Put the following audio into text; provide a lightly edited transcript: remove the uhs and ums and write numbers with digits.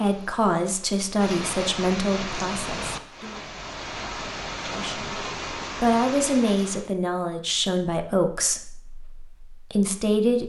had cause to study such mental process. But I was amazed at the knowledge shown by Oakes. In stated